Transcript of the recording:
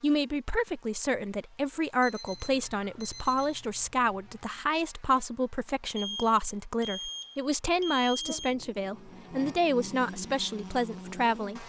You may be perfectly certain that every article placed on it was polished or scoured to the highest possible perfection of gloss and glitter. It was 10 miles to Spencervale, and the day was not especially pleasant for traveling.